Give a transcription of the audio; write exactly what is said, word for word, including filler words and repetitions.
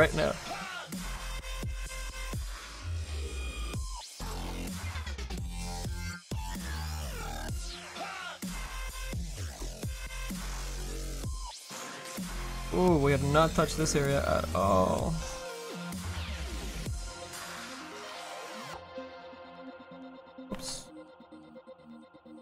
right now. Ooh, we have not touched this area at all. Oops.